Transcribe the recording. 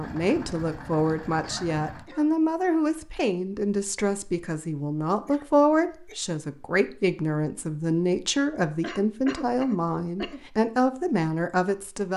not made to look forward much yet, and the mother who is pained and distressed because he will not look forward shows a great ignorance of the nature of the infantile mind and of the manner of its development.